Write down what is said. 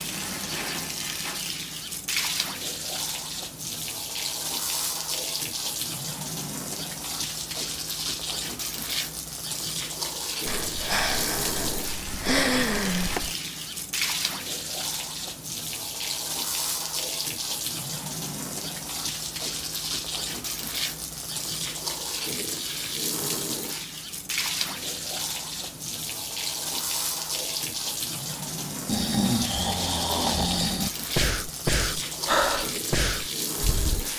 (no speech)